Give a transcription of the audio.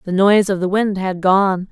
The noise of the wind had gone,